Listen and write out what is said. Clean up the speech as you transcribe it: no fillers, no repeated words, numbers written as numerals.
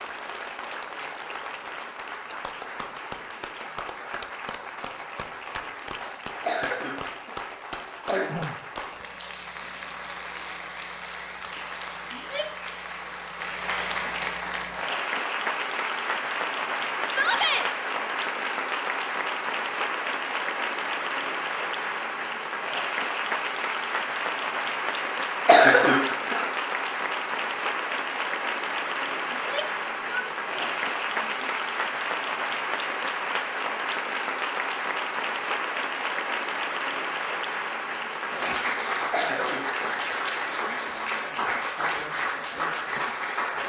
(no speech)